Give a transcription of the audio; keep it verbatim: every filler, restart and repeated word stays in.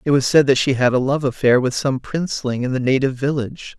It was said that she had a love affair with some princeling in the native village.